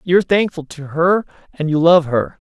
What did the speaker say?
You're thankful to her and you love her.